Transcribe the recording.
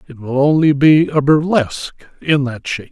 It will only be a burlesque in that shape.